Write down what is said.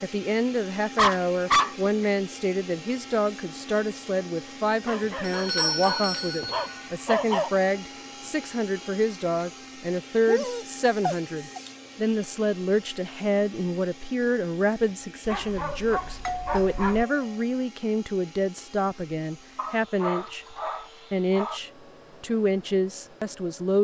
At the end of half an hour, one man stated that his dog could start a sled with 500 pounds and walk off with it. A second bragged 600 for his dog, and a third 700. Then the sled lurched ahead in what appeared a rapid succession of jerks, though it never really came to a dead stop again. Half an inch, 2 inches. The rest was low